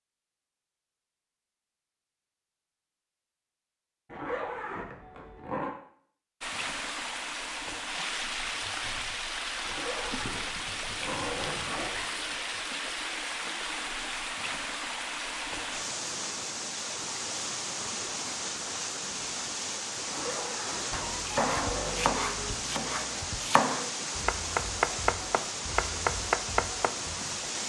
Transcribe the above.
(no speech)